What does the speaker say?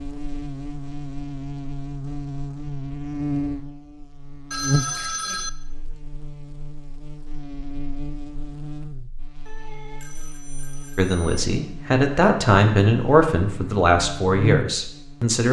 Than Lizzie had at that time been an orphan for the last 4 years, considering